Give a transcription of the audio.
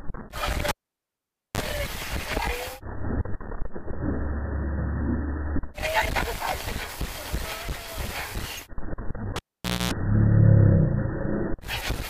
(no speech)